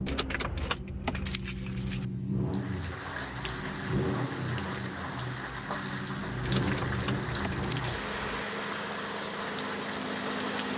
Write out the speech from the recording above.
(no speech)